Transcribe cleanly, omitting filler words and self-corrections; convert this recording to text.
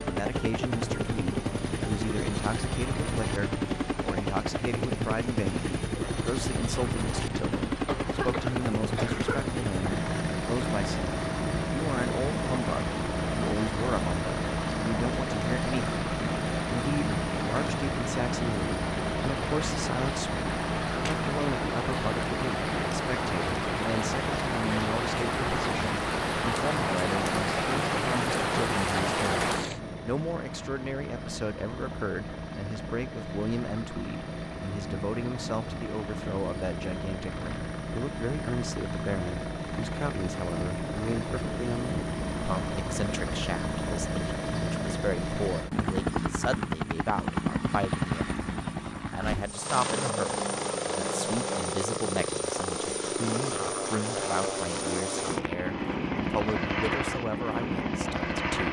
On that occasion, Mr. Tweed, who was either intoxicated with liquor or intoxicated with pride and vanity, grossly insulted Mr. Tilden, spoke to him in the most disrespectful manner, and closed by saying, "You are an old humbug. You always were a humbug, and you don't want to hear anything. Indeed, Archdeacon Saxon-Louis, and of course the silent Swift, left alone at the upper part of the group, the Spectator, and second to the New York State proposition, informed the writer of the first upon Mr. Tilden to his parents. No more extraordinary episode ever occurred than his break with William M. Tweed, and his devoting himself to the overthrow of that gigantic ring." He looked very earnestly at the Baron, whose countenance, however, remained perfectly unmoved. Eccentric shaft was thinking, which was very poor, and suddenly gave out on fighting him, and I had to stop in a hurry. That sweet invisible mechanism which had crooned about my ears in the air, followed whithersoever I went, stopped too.